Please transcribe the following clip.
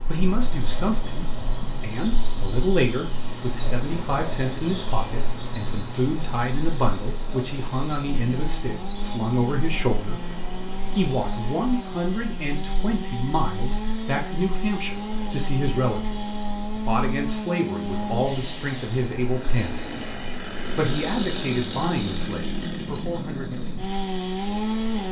But he must do something, and a little later, with 75 cents in his pocket and some food tied in a bundle, which he hung on the end of a stick slung over his shoulder, he walked 120 miles back to New Hampshire to see his relatives, fought against slavery with all the strength of his able pen. But he advocated buying the slaves for $400 million.